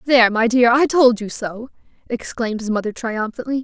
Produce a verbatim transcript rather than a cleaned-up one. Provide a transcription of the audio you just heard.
"There, my dear, I told you so," exclaimed his mother triumphantly.